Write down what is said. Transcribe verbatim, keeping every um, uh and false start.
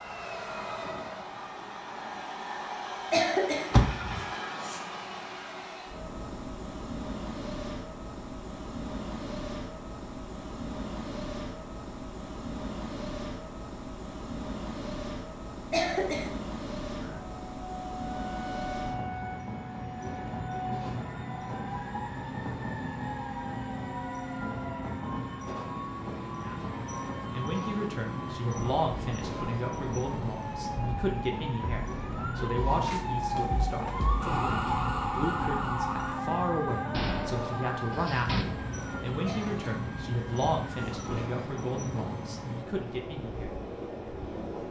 She had long finished putting up her golden locks, and he couldn't get any hair, so they watched his east till he started. Blue curtains kept far away, so he had to run after them, and when he returned, she had long finished putting up her golden locks, and he couldn't get any hair.